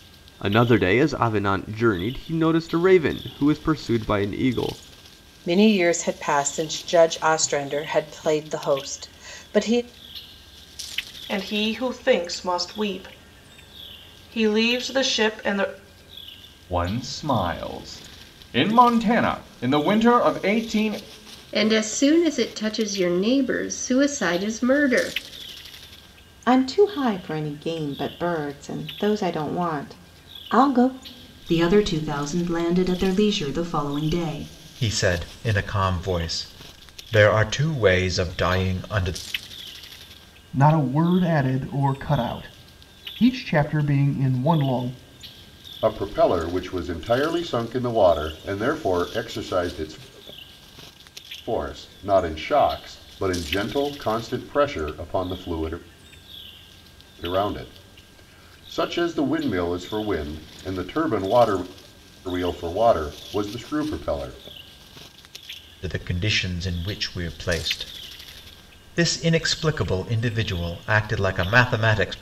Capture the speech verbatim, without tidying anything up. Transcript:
Another day, as Avenant journeyed, he noticed a raven, who was pursued by an eagle. Many years had passed since Judge Ostrander had played the host, but he... And he who thinks must weep. He leaves the ship and the... One smiles. In Montana, in the winter of eighteen... And as soon as it touches your neighbors, suicide is murder. I'm too high for any game but birds, and those I don't want. I'll go. The other two thousand landed at their leisure the following day. He said in a calm voice, "There are two ways of dying under..." Not a word added or cut out, each chapter being in one long. A propeller which was entirely sunk in the water and therefore exercised its force, not in shocks, but in gentle, constant pressure upon the fluid around it. Such as the windmill is for wind, and the turbine water wheel for water, was the screw propeller. The conditions in which we are placed. This inexplicable individual acted like a mathematics